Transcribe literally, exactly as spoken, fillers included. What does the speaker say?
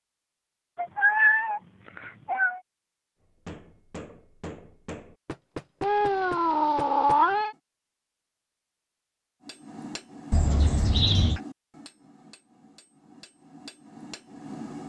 (no speech)